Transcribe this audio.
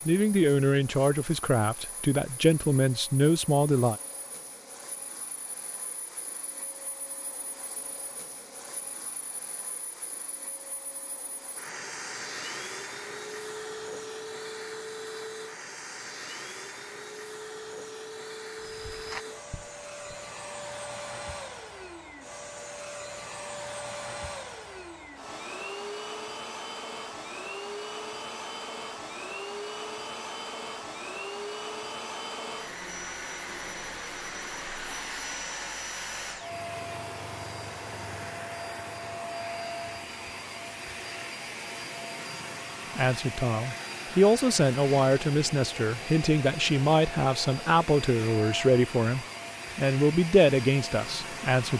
leaving the owner in charge of his craft, to that gentleman's no small delight. Answered Tom. He also sent a wire to Miss Nestor, hinting that she might have some apple turnovers ready for him, and will be dead against us, answered